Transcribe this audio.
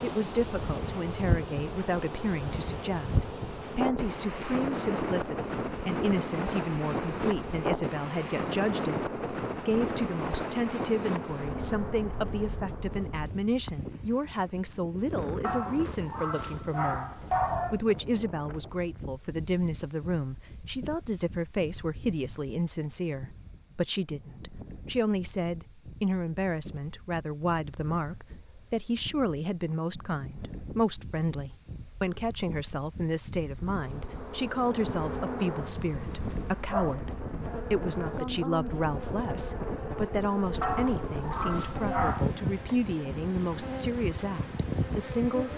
It was difficult to interrogate without appearing to suggest. Pansy's supreme simplicity, and innocence even more complete than Isabel had yet judged it, gave to the most tentative inquiry something of the effect of an admonition. Your having so little is a reason for looking for more. With which Isabel was grateful for the dimness of the room. She felt as if her face were hideously insincere. But she didn't. She only said, in her embarrassment, rather wide of the mark, that he surely had been most kind, most friendly. When catching herself in this state of mind, she called herself a feeble spirit, a coward. It was not that she loved Ralph less, but that almost anything seemed preferable to repudiating the most serious act, the single